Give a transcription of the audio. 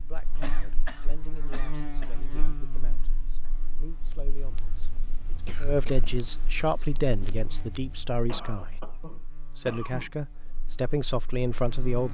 The black cloud, blending in the absence of any wind with the mountains, moved slowly onwards, its curved edges sharply denned against the deep starry sky, said Lukashka, stepping softly in front of the old